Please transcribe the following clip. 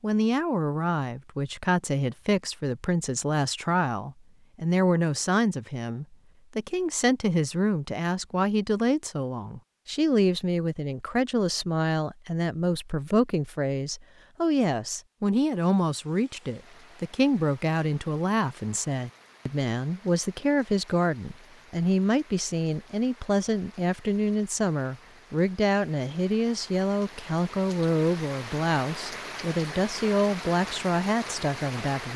When the hour arrived which Katse had fixed for the prince's last trial, and there were no signs of him, the king sent to his room to ask why he delayed so long. She leaves me with an incredulous smile and that most provoking phrase, "Oh yes." When he had almost reached it, the king broke out into a laugh and said, "The man was the care of his garden, and he might be seen any pleasant afternoon in summer, rigged out in a hideous yellow calico robe or blouse, with a dusty old black straw hat stuck on the back of